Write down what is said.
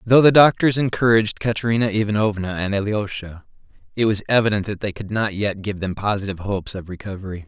Though the doctors encouraged Katerina Ivanovna and Alyosha, it was evident that they could not yet give them positive hopes of recovery.